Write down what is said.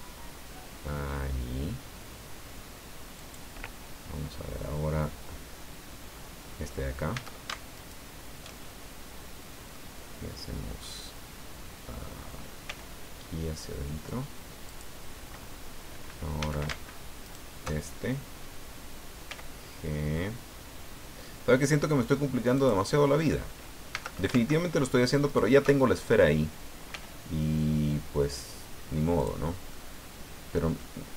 Ahí. Vamos a ver ahora este de acá. Y hacemos aquí hacia adentro. Ahora este G. ¿Sabe que siento que me estoy complicando demasiado la vida? Definitivamente lo estoy haciendo, pero ya tengo la esfera ahí. Y pues ni modo, ¿no? Pero